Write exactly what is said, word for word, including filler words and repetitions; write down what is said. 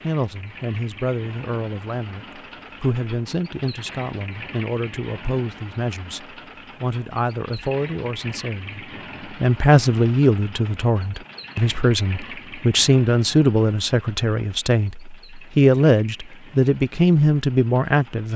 Hamilton and his brother the earl of Laneric, who had been sent into Scotland in order to oppose these measures, wanted either authority or sincerity, and passively yielded to the torrent of his person, which seemed unsuitable in a secretary of state. He alleged, that it became him to be more active